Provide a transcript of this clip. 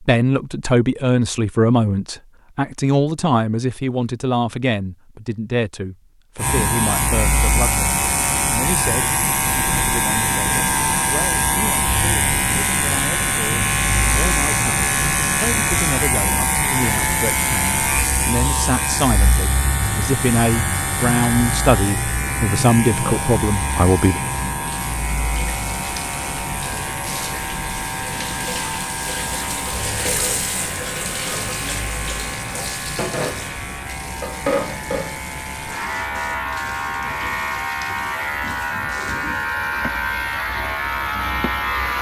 Ben looked at Toby earnestly for a moment, acting all the time as if he wanted to laugh again, but didn't dare to, for fear he might burst the blood vessel. And then he said, "Well, you are sure this is what I ever thought. All my time." Toby took another donut in the outstretched hand, and then sat silently, as if in a brown study over some difficult problem. "I will be..."